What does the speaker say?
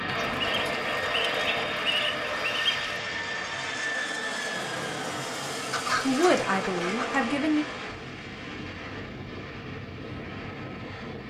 Would, I believe, have given you...